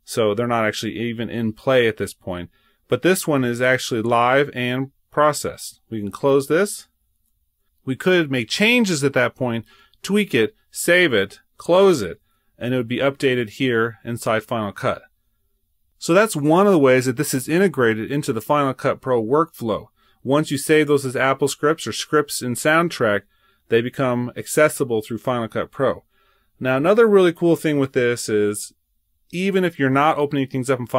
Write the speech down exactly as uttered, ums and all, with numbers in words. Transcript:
So they're not actually even in play at this point. But this one is actually live and processed. We can close this. We could make changes at that point, tweak it, save it, close it, and it would be updated here inside Final Cut. So that's one of the ways that this is integrated into the Final Cut Pro workflow. Once you save those as Apple scripts or scripts in Soundtrack, they become accessible through Final Cut Pro. Now, another really cool thing with this is even if you're not opening things up in Final